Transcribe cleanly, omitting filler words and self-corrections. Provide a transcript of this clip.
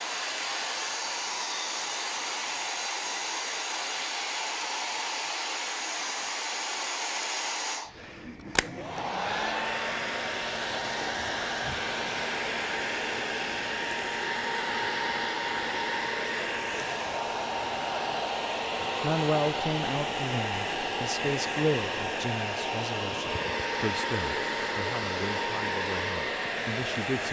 Manuel came out alone, his face glowed with generous resolution. Good still, for Helen waved high overhead, and as she did so